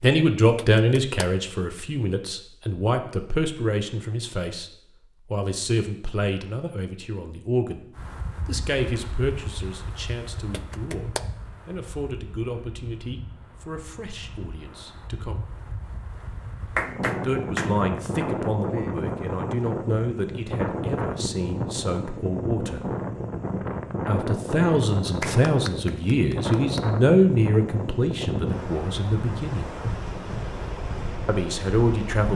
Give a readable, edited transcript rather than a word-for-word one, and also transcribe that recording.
Then he would drop down in his carriage for a few minutes and wipe the perspiration from his face, while his servant played another overture on the organ. This gave his purchasers a chance to withdraw and afforded a good opportunity for a fresh audience to come. Dirt was lying thick upon the woodwork, and I do not know that it had ever seen soap or water. After thousands and thousands of years, it is no nearer completion than it was in the beginning. Abbeys had already travelled